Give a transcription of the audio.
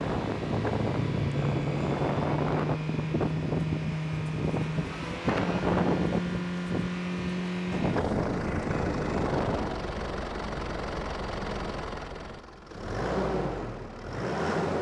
(no speech)